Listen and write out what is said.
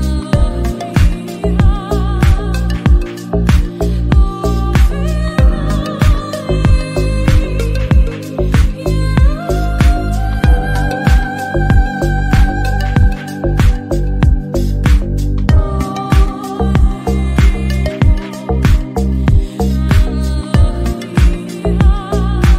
(no speech)